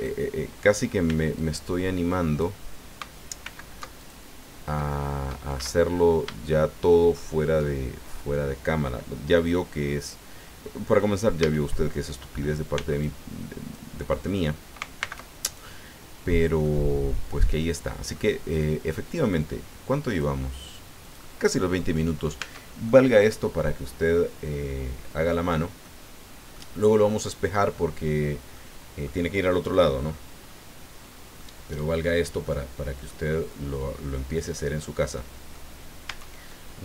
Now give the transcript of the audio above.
casi que me estoy animando a hacerlo ya todo fuera de cámara. Ya vio que es, para comenzar, ya vio usted que es estupidez de parte mía, pero pues que ahí está. Así que efectivamente, ¿cuánto llevamos? Casi los 20 minutos. Valga esto para que usted haga la mano. Luego lo vamos a espejar porque tiene que ir al otro lado, ¿no? Pero valga esto para que usted lo empiece a hacer en su casa.